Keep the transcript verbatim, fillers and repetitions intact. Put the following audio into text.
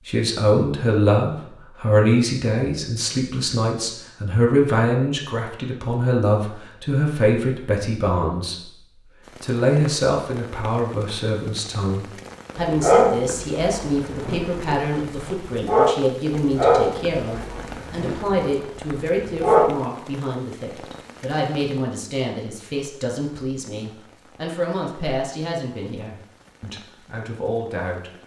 She has owned her love, her uneasy days and sleepless nights, and her revenge grafted upon her love to her favourite Betty Barnes, to lay herself in the power of her servant's tongue. Having said this, he asked me for the paper pattern of the footprint which he had given me to take care of, and applied it to a very clear footmark behind the thicket. But I have made him understand that his face doesn't please me, and for a month past he hasn't been here. Out of all doubt,